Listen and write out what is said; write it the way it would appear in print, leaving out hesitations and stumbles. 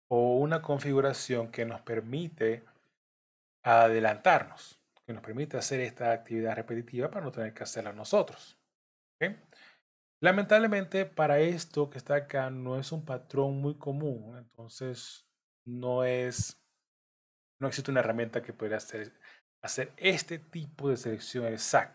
o una configuración que nos permite adelantarnos, que nos permite hacer esta actividad repetitiva para no tener que hacerla nosotros. ¿Okay? Lamentablemente para esto que está acá no es un patrón muy común, entonces no existe una herramienta que pueda hacer este tipo de selección exacta.